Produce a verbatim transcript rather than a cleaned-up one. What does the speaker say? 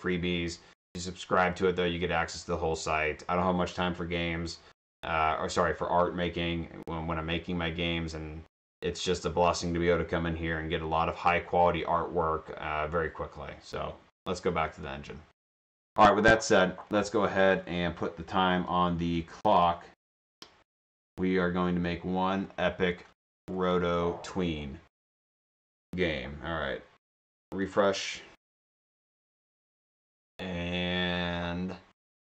freebies. If you subscribe to it, though, you get access to the whole site. I don't have much time for games, uh, or sorry, for art making when, when I'm making my games, and it's just a blessing to be able to come in here and get a lot of high-quality artwork uh, very quickly. So let's go back to the engine. All right, with that said, let's go ahead and put the time on the clock. We are going to make one epic Roto Tween game. All right, refresh. And